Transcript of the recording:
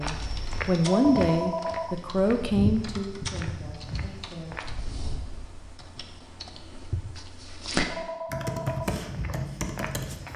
when one day the crow came to the princess and said,